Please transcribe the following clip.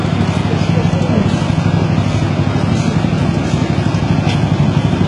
(no speech)